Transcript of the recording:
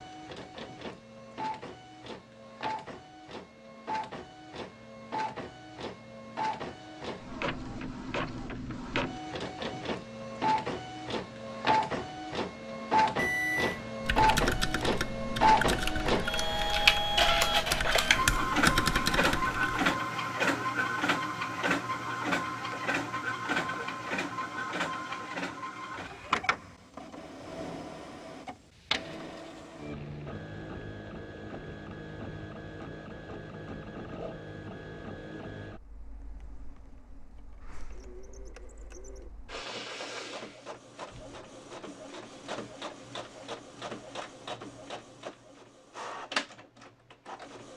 (no speech)